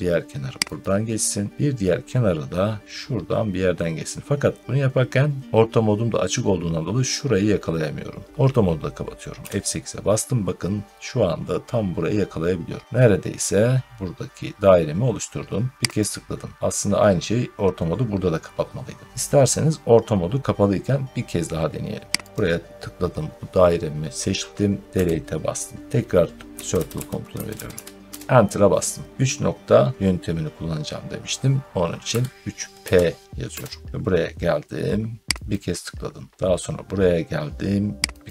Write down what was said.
diğer kenarı buradan geçsin. Bir diğer kenarı da şuradan bir yerden geçsin. Fakat bunu yaparken orta modum da açık olduğundan dolayı şurayı yakalayamıyorum. Orta modu da kapatıyorum. F8'e bastım. Bakın şu anda tam burayı yakalayabiliyorum. Neredeyse buradaki dairemi oluşturdum. Bir kez tıkladım. Aslında aynı şey orta modu burada da kapatmalıydım. İsterseniz orta modu kapalıyken bir kez daha deneyelim. Buraya tıkladım. Bu dairemi seçtim. Delete'e bastım. Tekrar Circle komutunu veriyorum. Enter'a bastım. 3 nokta yöntemini kullanacağım demiştim. Onun için 3P yazıyorum. Buraya geldim. Bir kez tıkladım. Daha sonra buraya geldim.